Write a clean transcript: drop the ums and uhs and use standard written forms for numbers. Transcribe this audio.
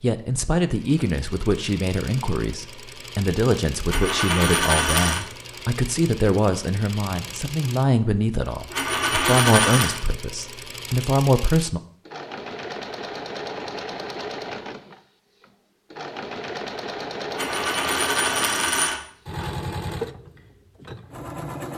Yet, in spite of the eagerness with which she made her inquiries, and the diligence with which she noted all down, I could see that there was, in her mind, something lying beneath it all, a far more earnest purpose, and a far more personal.